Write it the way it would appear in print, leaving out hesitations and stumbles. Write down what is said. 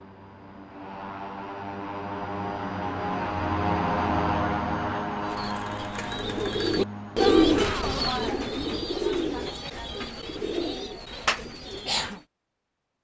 (no speech)